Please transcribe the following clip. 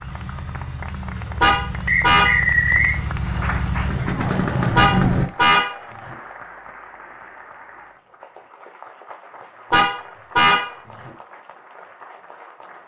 (no speech)